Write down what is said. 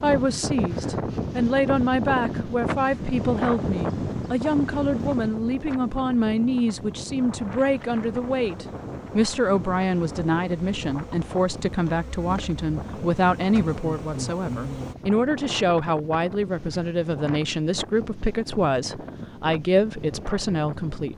I was seized and laid on my back, where 5 people held me, a young colored woman leaping upon my knees, which seemed to break under the weight. Mr. O'Brien was denied admission and forced to come back to Washington without any report whatsoever. In order to show how widely representative of the nation this group of pickets was, I give its personnel complete.